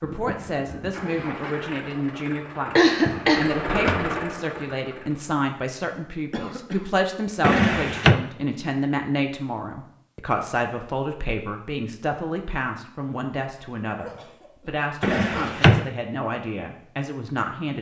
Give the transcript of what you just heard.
Report says that this movement originated in the junior class, and that a paper has been circulated and signed by certain pupils who pledged themselves to play truant and attend the matinee tomorrow. They caught sight of a folded paper being stealthily passed from one desk to another, but as to its contents they had no idea, as it was not handed